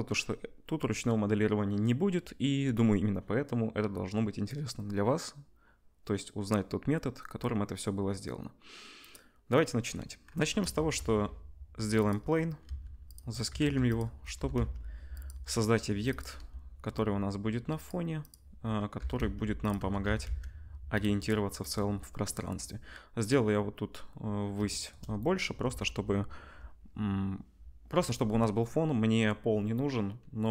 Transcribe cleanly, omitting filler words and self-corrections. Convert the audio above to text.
то, что тут ручного моделирования не будет, и думаю, именно поэтому это должно быть интересно для вас, то есть узнать тот метод, которым это все было сделано. Давайте начинать. Начнем с того, что сделаем plane, заскейлим его, чтобы создать объект, который у нас будет на фоне, который будет нам помогать ориентироваться в целом в пространстве. Сделал я вот тут ввысь больше, просто чтобы у нас был фон. Мне пол не нужен, но